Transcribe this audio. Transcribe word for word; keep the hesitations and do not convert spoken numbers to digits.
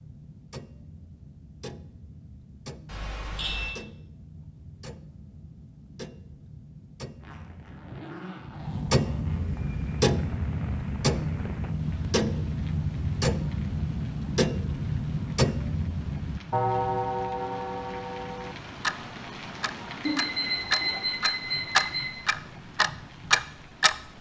(no speech)